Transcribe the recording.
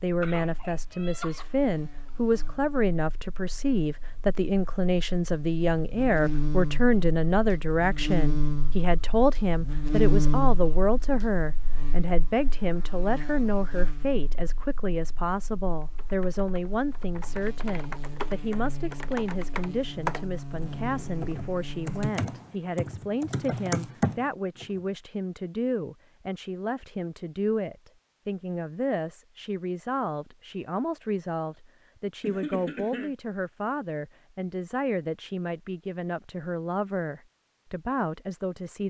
They were manifest to Mrs. Finn, who was clever enough to perceive that the inclinations of the young heir were turned in another direction. He had told him that it was all the world to her, and had begged him to let her know her fate as quickly as possible. There was only one thing certain, that he must explain his condition to Miss Boncassen before she went. He had explained to him that which she wished him to do, and she left him to do it. Thinking of this, she almost resolved, that she would go boldly to her father and desire that she might be given up to her lover. About as though to see